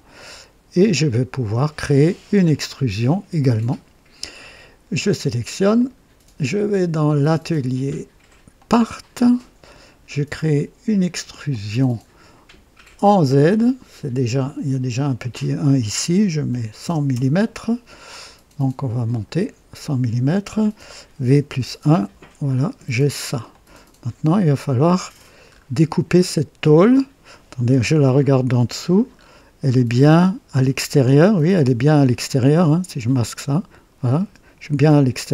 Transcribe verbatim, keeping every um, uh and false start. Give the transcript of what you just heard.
Et je vais pouvoir créer une extrusion également. Je sélectionne, je vais dans l'atelier Part, je crée une extrusion en Z, c'est déjà, il y a déjà un petit un ici, je mets cent millimètres, donc on va monter cent millimètres, V plus un, voilà, j'ai ça. Maintenant il va falloir découper cette tôle, attendez, je la regarde d'en dessous, elle est bien à l'extérieur, oui, elle est bien à l'extérieur, hein, si je masque ça, voilà, je suis bien à l'extérieur.